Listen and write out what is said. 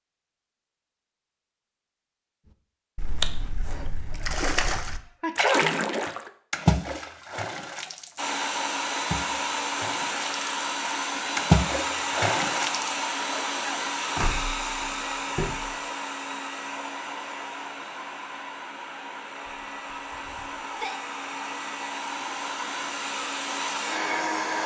(no speech)